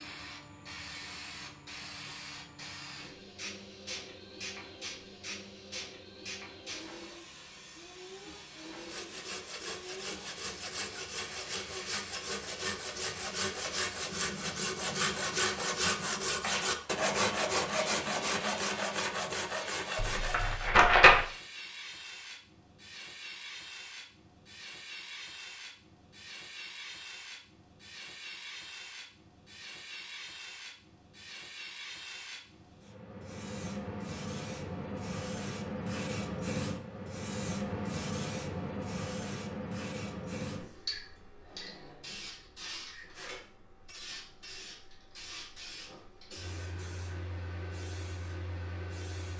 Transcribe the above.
(no speech)